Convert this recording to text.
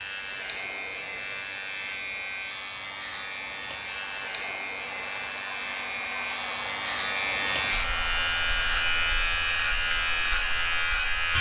(no speech)